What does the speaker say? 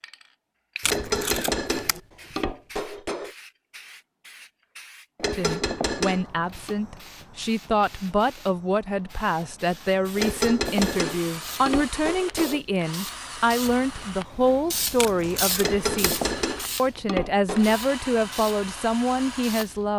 When absent, she thought but of what had passed at their recent interview. On returning to the inn, I learnt the whole story of the deceased. Fortunate as never to have followed someone he has loved.